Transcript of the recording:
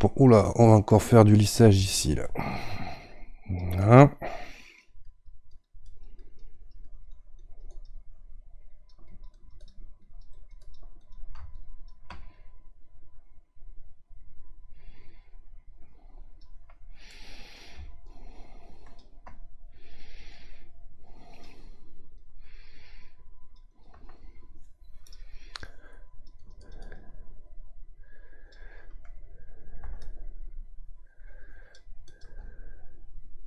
Bon, oula, on va encore faire du lissage ici, là. Voilà.